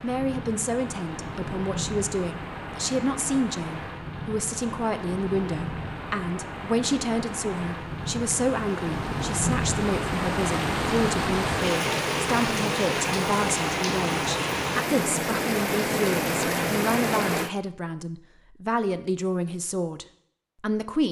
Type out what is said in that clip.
Mary had been so intent upon what she was doing that she had not seen Jane, who was sitting quietly in the window, and, when she turned and saw her, she was so angry she snatched the note from her bosom, threw it upon the floor, stamping her foot in embarrassment and rage. At this, Buckingham grew furious and ran around the head of Brandon, valiantly drawing his sword. And the Queen,